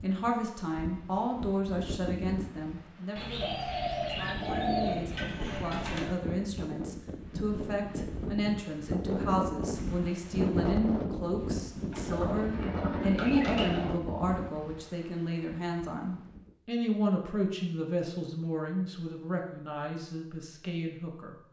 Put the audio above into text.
In harvest time, all doors are shut against them. Nevertheless, Tri-Parmenes open clocks and other instruments to effect an entrance into houses, when they steal linen, cloaks, silver, and any other movable article which they can lay their hands on. Any one approaching the vessel's moorings would have recognized the Biscayan hooker.